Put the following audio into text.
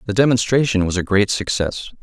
The demonstration was a great success.